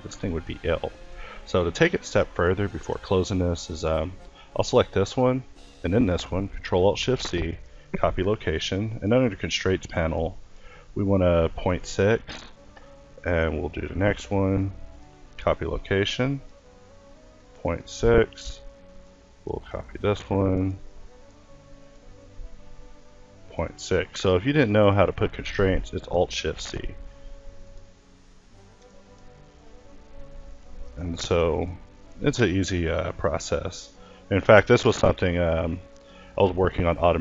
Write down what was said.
this thing would be ill. So to take it a step further before closing this is I'll select this one and then this one, Control-Alt-Shift-C, copy location, and under the constraints panel we want a 0.6, and we'll do the next one, copy location, 0.6, we'll copy this one, 0.6. So if you didn't know how to put constraints, it's Alt-Shift-C. And so it's an easy process. In fact, this was something I was working on automating.